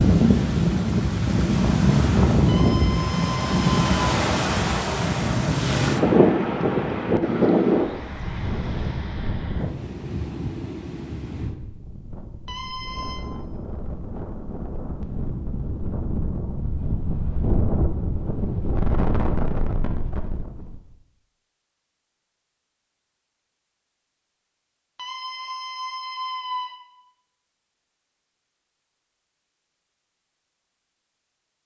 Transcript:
(no speech)